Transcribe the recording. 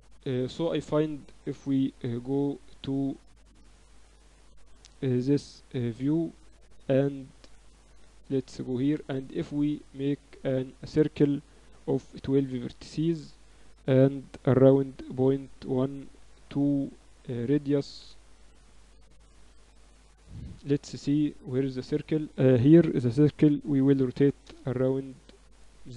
So I find if we go to this view, and let's go here, and if we make a circle of 12 vertices and around 0.12 radius, let's see where is the circle. Here is a circle. We will rotate around